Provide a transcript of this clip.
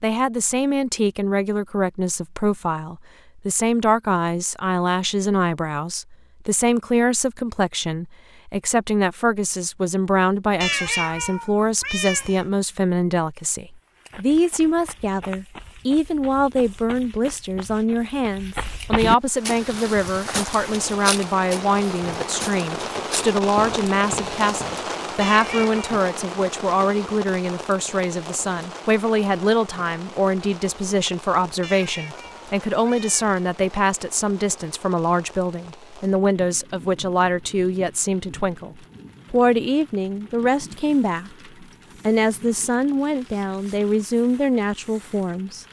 They had the same antique and regular correctness of profile, the same dark eyes, eyelashes, and eyebrows, the same clearness of complexion, excepting that Fergus's was embrowned by exercise and Flora's possessed the utmost feminine delicacy. These you must gather, even while they burn blisters on your hands. On the opposite bank of the river, and partly surrounded by a winding of its stream, stood a large and massive castle, the half-ruined turrets of which were already glittering in the first rays of the sun. Waverley had little time, or indeed disposition, for observation, and could only discern that they passed at some distance from a large building, in the windows of which a light or two yet seemed to twinkle. Toward evening, the rest came back, and as the sun went down, they resumed their natural forms.